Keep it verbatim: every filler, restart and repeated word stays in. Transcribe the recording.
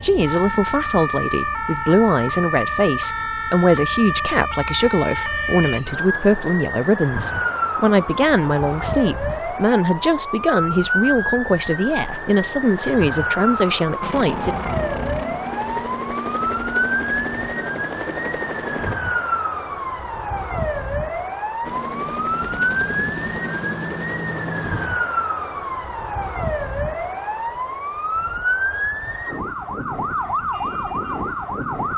She is a little fat old lady with blue eyes and a red face, and wears a huge cap like a sugarloaf, ornamented with purple and yellow ribbons. When I began my long sleep, man had just begun his real conquest of the air in a sudden series of transoceanic flights. It